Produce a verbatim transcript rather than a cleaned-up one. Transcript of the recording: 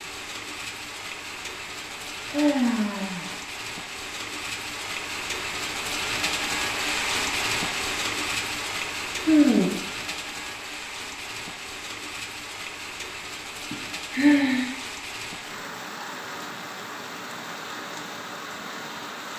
(no speech)